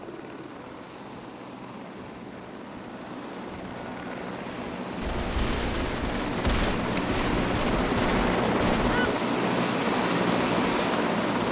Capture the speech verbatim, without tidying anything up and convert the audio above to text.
(no speech)